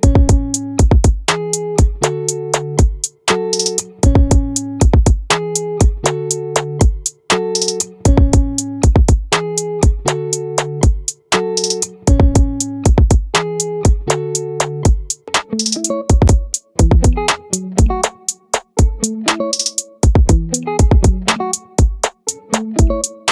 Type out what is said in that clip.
(no speech)